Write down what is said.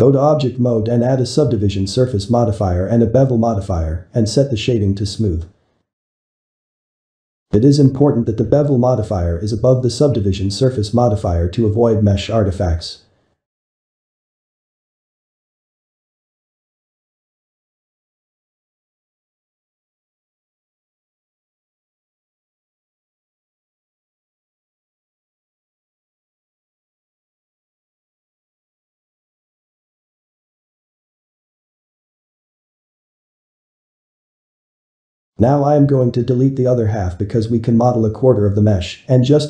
Go to Object Mode and add a Subdivision Surface modifier and a Bevel modifier, and set the shading to Smooth. It is important that the Bevel modifier is above the Subdivision Surface modifier to avoid mesh artifacts. Now I am going to delete the other half because we can model a quarter of the mesh and just